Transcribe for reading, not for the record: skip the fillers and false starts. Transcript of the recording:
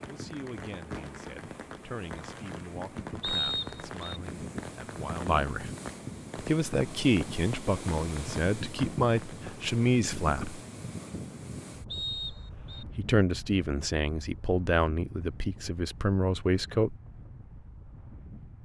We'll see you again, he said, turning as Stephen walked up the path and smiling at Wildfire. Give us that key, Kinch, Buck Mulligan said, to keep my chemise flat. He turned to Stephen, saying as he pulled down neatly the peaks of his primrose waistcoat,